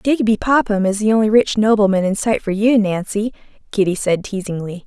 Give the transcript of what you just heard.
Digby Popham is the only rich nobleman in sight for you, Nancy, Kitty said teasingly.